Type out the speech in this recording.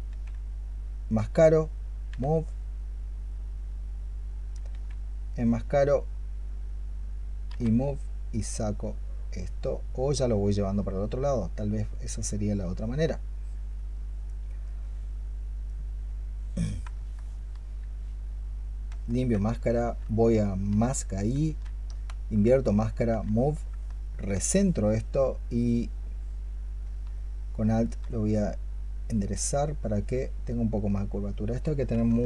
Enmascaro, move, enmascaro y move y saco esto, o ya lo voy llevando para el otro lado. Tal vez esa sería la otra manera. Limpio máscara, voy a mask ahí, invierto máscara, move, recentro esto y con alt lo voy a enderezar para que tenga un poco más de curvatura. Esto hay que tener muy